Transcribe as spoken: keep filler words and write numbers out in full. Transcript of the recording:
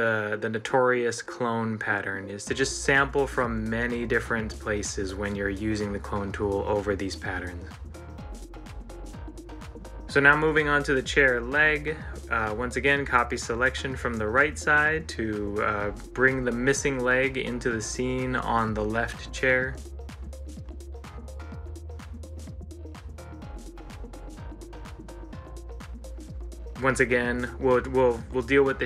Uh, the notorious clone pattern is to just sample from many different places when you're using the clone tool over these patterns. So now moving on to the chair leg, uh, once again copy selection from the right side to uh, bring the missing leg into the scene on the left chair. Once again, we'll, we'll, we'll deal with the